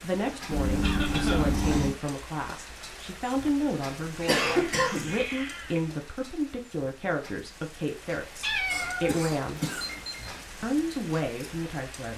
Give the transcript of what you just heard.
The next morning, Priscilla came in from a class. She found a note on her doorknob written in the perpendicular characters of Kate Ferris. It ran, "Turns away from the typewriter